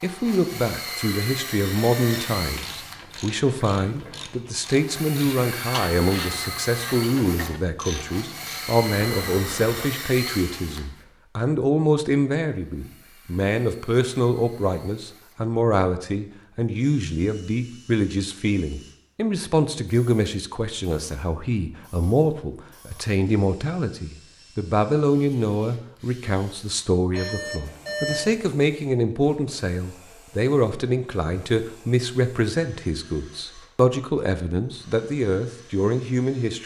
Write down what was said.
If we look back through the history of modern times, we shall find that the statesmen who rank high among the successful rulers of their countries are men of unselfish patriotism and almost invariably men of personal uprightness and morality and usually of deep religious feeling. In response to Gilgamesh's question as to how he, a mortal, attained immortality, the Babylonian Noah recounts the story of the flood. For the sake of making an important sale, they were often inclined to misrepresent his goods. Logical evidence that the earth, during human history,